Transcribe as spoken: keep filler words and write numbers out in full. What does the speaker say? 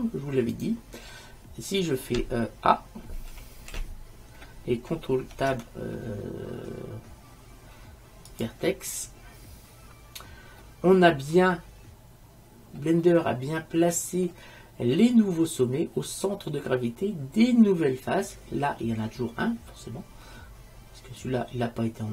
je vous l'avais dit. Et si je fais euh, A et contrôle tab euh, vertex, on a bien, Blender a bien placé les nouveaux sommets au centre de gravité des nouvelles faces. Là, il y en a toujours un, forcément, parce que celui-là, il n'a pas été en